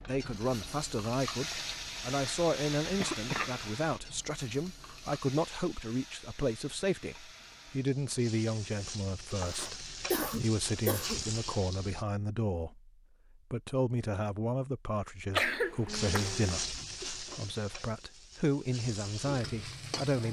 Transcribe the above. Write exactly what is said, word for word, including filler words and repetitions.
They could run faster than I could, and I saw in an instant that without stratagem I could not hope to reach a place of safety. He didn't see the young gentleman at first. He was sitting in the corner behind the door, but told me to have one of the partridges cooked for his dinner, observed Pratt, who, in his anxiety, had only